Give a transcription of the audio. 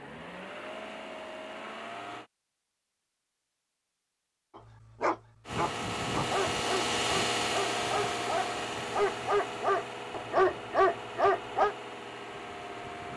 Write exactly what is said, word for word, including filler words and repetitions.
(no speech)